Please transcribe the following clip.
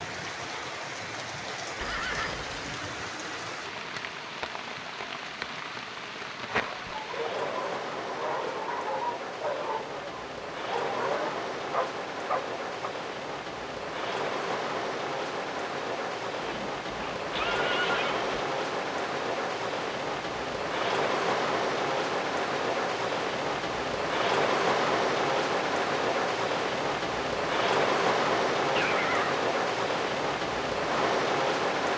(no speech)